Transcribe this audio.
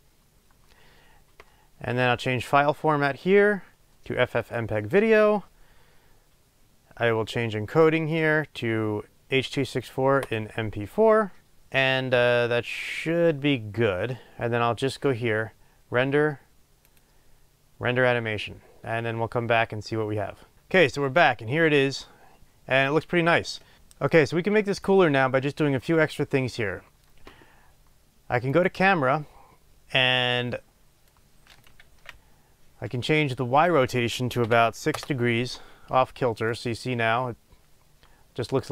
And then I'll change file format here to FFmpeg video. I will change encoding here to H.264 in MP4, and that should be good. And then I'll just go here, render animation, and then we'll come back and see what we have. Okay, so we're back, and here it is, and it looks pretty nice. Okay, so we can make this cooler now by just doing a few extra things here. I can go to camera, and I can change the Y rotation to about 6 degrees off kilter, so you see now it just looks